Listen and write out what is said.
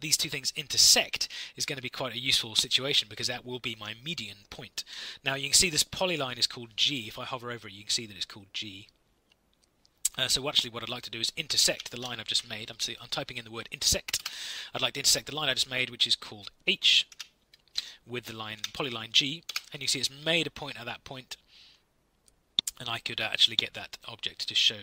these two things intersect is going to be quite a useful situation, because that will be my median point. Now you can see this polyline is called G. If I hover over it, you can see that it's called G. So actually what I'd like to do is intersect the line I've just made. I'm typing in the word intersect. I'd like to intersect the line I just made, which is called H, with the line polyline G, and you see it's made a point at that point, and I could actually get that object to show